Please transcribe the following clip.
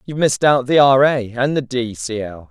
You've missed out the RA and the DCL.